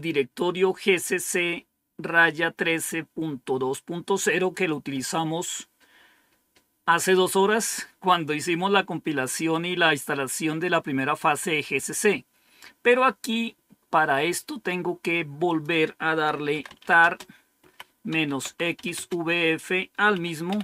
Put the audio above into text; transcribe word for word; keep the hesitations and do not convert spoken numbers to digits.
directorio gcc raya trece punto dos punto cero que lo utilizamos hace dos horas cuando hicimos la compilación y la instalación de la primera fase de G C C. Pero aquí para esto tengo que volver a darle tar -xvf al mismo